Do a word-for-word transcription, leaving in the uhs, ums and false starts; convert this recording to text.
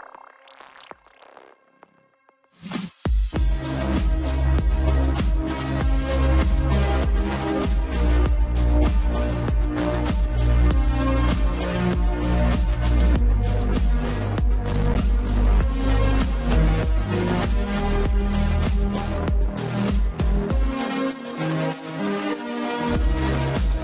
(no speech)